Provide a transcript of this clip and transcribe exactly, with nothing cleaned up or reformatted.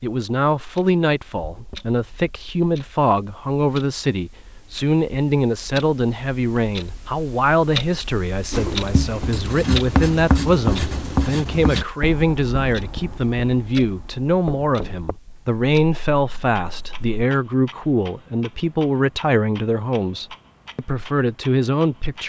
It was now fully nightfall, and a thick humid fog hung over the city, soon ending in a settled and heavy rain. How wild a history, I said to myself, is written within that bosom! Then came a craving desire to keep the man in view, to know more of him. The rain fell fast, the air grew cool, and the people were retiring to their homes. He preferred it to his own picturesque